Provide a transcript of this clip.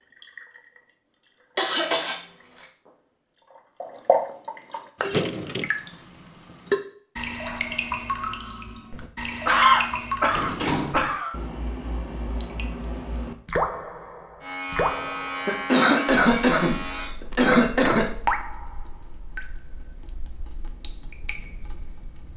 (no speech)